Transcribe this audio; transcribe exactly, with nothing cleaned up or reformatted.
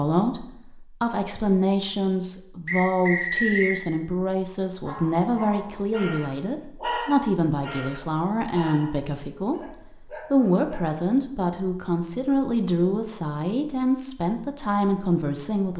followed of explanations, vows, tears and embraces was never very clearly related, not even by Gilliflower and Becafico, who were present but who considerately drew aside and spent the time in conversing with